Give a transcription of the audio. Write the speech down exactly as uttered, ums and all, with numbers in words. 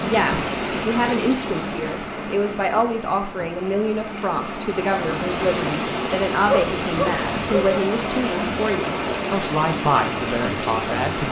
Yes, we have an instance here. It was by always offering a million of francs to the governor for his living that an abbé became mad, who was in this tomb before you." "How slide by, the Baron's comrade, to